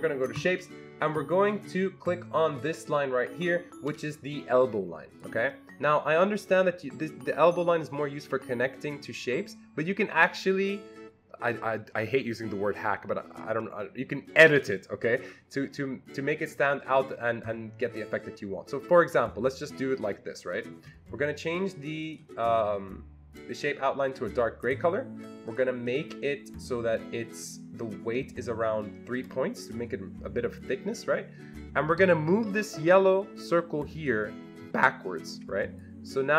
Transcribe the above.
We're gonna go to shapes and we're going to click on this line right here, which is the elbow line, okay? Now, I understand that the elbow line is more used for connecting to shapes, but you can actually, I hate using the word hack, but you can edit it, okay? To make it stand out and get the effect that you want. So for example, let's just do it like this, right? We're gonna change the shape outline to a dark gray color. We're gonna make it so that the weight is around 3 points to make it a bit of thickness, right? And we're gonna move this yellow circle here backwards, right? So now